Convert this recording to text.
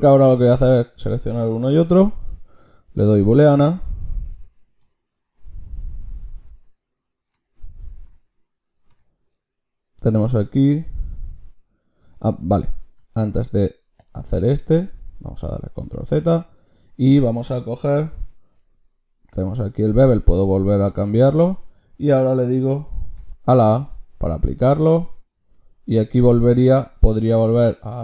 Que ahora lo que voy a hacer es seleccionar uno y otro. Le doy booleana. Tenemos aquí... vale. Antes de hacer vamos a darle control Z. Y vamos a coger... Tenemos aquí el bevel, puedo volver a cambiarlo. Y ahora le digo a la A para aplicarlo. Y aquí podría volver a